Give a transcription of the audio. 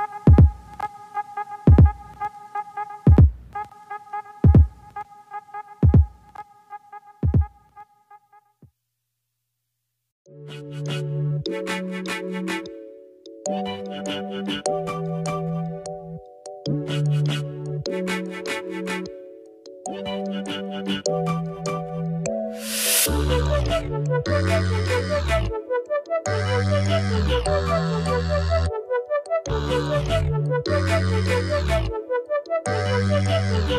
(no speech)